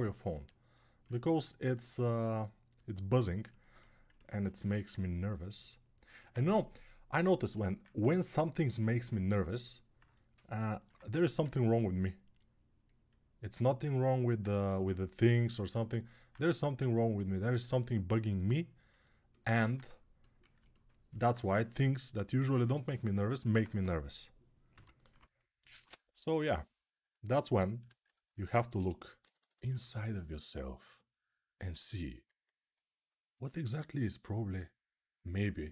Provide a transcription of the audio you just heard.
your phone, because it's buzzing and it makes me nervous. And I notice when something makes me nervous, there is something wrong with me. It's nothing wrong with the things or something. There's something wrong with me. There is something bugging me, and that's why things that usually don't make me nervous make me nervous. So yeah, that's when you have to look inside of yourself and see what exactly is probably maybe